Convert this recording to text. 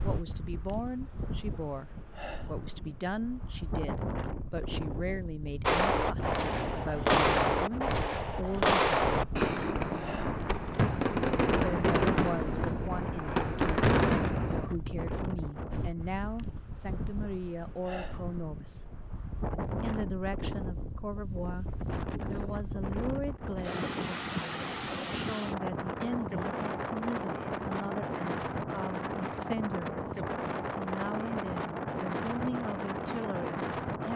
What was to be borne, she bore. What was to be done, she did. But she rarely made any fuss about her doings or her suffering. There never was but one in it who cared for her, or who cared for me. And now, Sancta Maria, ora pro nobis. In the direction of Courbevoie there was a lurid glare in the sky, showing that the Envy had committed another act of incendiarism. Now and then the booming of artillery